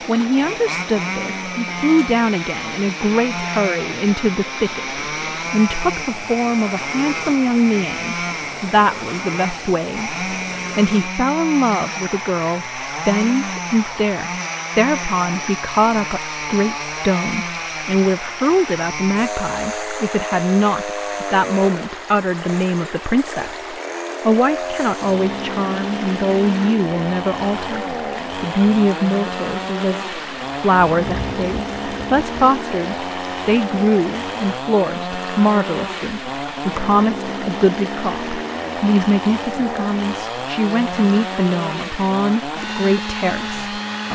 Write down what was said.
When he understood this, he flew down again in a great hurry into the thicket, and took the form of a handsome young man. That was the best way. And he fell in love with the girl then and there. Thereupon he caught up a great stone, and would have hurled it at the magpie, if it had not at that moment uttered the name of the princess. A wife cannot always charm, and though you will never alter, the beauty of mortals is as flowers that fade. Thus fostered, they grew and flourished marvelously, and promised a goodly crop. These magnificent garments she went to meet the gnome upon the great terrace,